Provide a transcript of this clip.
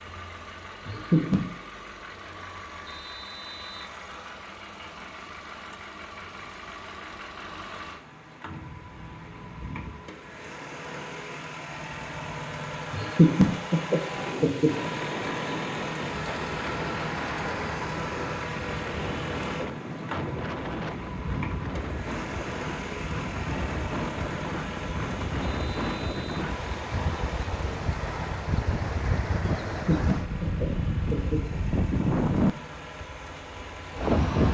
(no speech)